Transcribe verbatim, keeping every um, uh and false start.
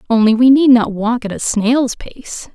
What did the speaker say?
Only we need not walk at a snail's pace.